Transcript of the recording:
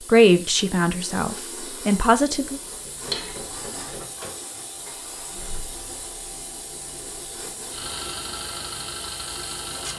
Graved, she found herself, and positively